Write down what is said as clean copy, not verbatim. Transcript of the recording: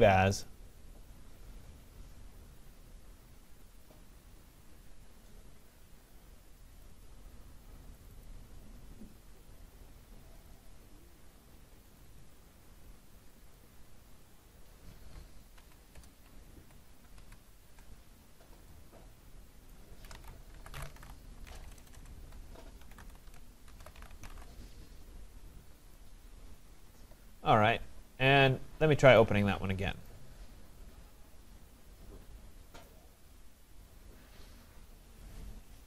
as all right, and let me try opening that one again.